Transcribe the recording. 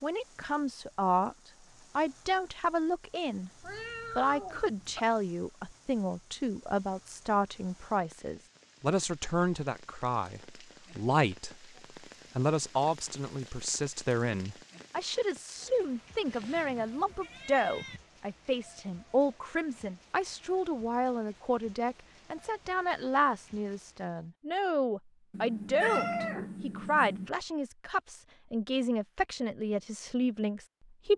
When it comes to art, I don't have a look in, but I could tell you a thing or two about starting prices. Let us return to that cry, light, and let us obstinately persist therein. I should as soon think of marrying a lump of dough. I faced him, all crimson. I strolled a while on the quarter-deck and sat down at last near the stern. "No, I don't," he cried, flashing his cuffs and gazing affectionately at his sleeve links. He